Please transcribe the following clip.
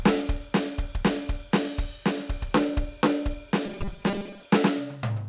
(no speech)